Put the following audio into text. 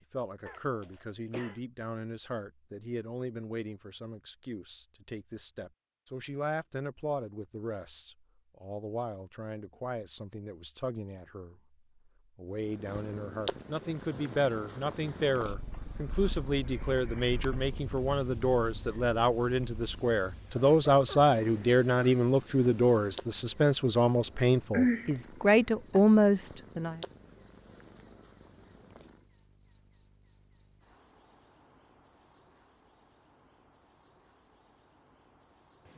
He felt like a cur because he knew deep down in his heart that he had only been waiting for some excuse to take this step. So she laughed and applauded with the rest, all the while trying to quiet something that was tugging at her, away down in her heart. Nothing could be better, nothing fairer, conclusively declared the Major, making for one of the doors that led outward into the square. To those outside who dared not even look through the doors, the suspense was almost painful. Is greater almost than I.